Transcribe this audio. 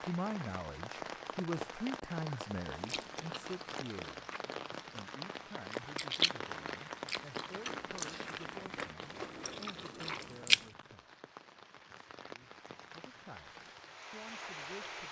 To my knowledge, he was 3 times married in 6 years, and each time he deserted the woman and forced her to divorce him and to take care of her son. Of a child who wanted to wish to